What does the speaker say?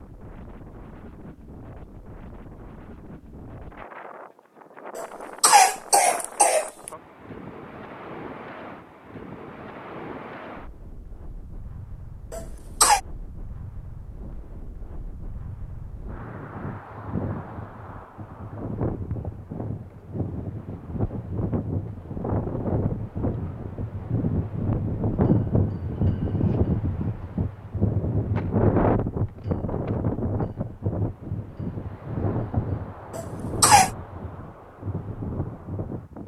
(no speech)